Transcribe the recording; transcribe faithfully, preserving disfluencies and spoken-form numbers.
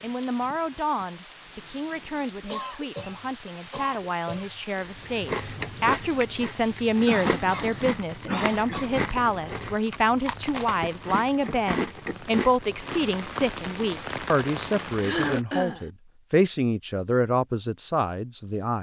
And when the morrow dawned, the king returned with his suite from hunting and sat awhile in his chair of estate, after which he sent the Emirs about their business and went up to his palace, where he found his two wives lying abed and both exceeding sick and weak. The parties separated and halted, facing each other at opposite sides of the Ain.